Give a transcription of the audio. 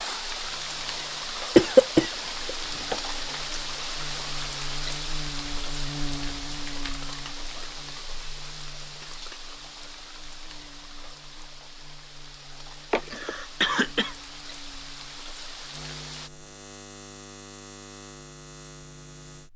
(no speech)